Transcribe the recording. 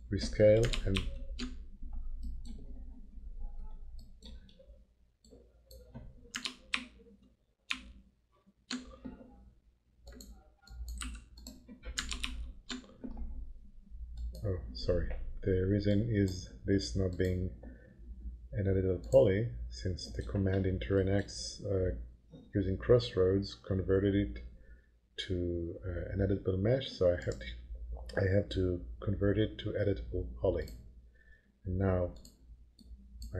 rescale and oh, sorry. The reason is this not being an editable poly, since the command internX using Crossroads converted it to an editable mesh, so I have to convert it to editable poly. And now I